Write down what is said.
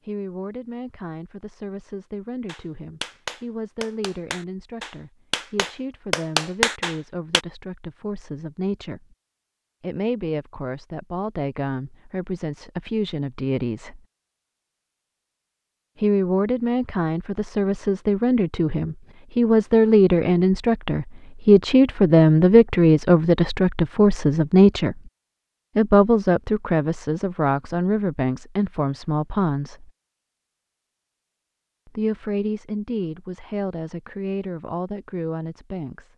He rewarded mankind for the services they rendered to him. He was their leader and instructor. He achieved for them the victories over the destructive forces of nature. It may be, of course, that Baal Dagon represents a fusion of deities. He rewarded mankind for the services they rendered to him. He was their leader and instructor. He achieved for them the victories over the destructive forces of nature. It bubbles up through crevices of rocks on riverbanks and forms small ponds. The Euphrates indeed was hailed as a creator of all that grew on its banks.